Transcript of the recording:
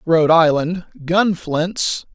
Rhode Island, gunflints.